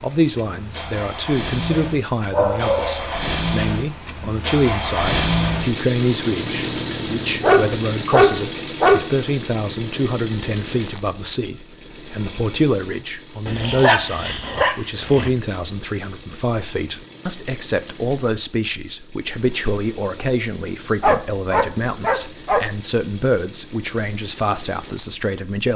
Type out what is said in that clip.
Of these lines, there are two considerably higher than the others, namely, on the Chilean side, Cauquenes Ridge, which, where the road crosses it, is 13,210 feet above the sea, and the Portillo Ridge, on the Mendoza side, which is 14,305 feet. We must accept all those species which habitually or occasionally frequent elevated mountains, and certain birds which range as far south as the Strait of Magellan.